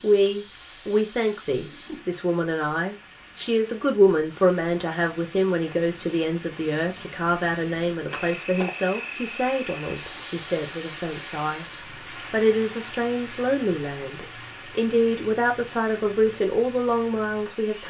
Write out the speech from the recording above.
We thank thee, this woman and I. She is a good woman for a man to have with him when he goes to the ends of the earth to carve out a name and a place for himself. "'Tu sais, Donald,' she said with a faint sigh, "but it is a strange, lonely land. Indeed, without the sight of a roof in all the long miles we have